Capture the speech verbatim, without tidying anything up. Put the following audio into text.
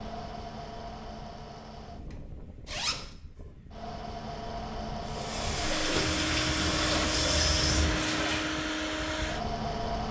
(no speech)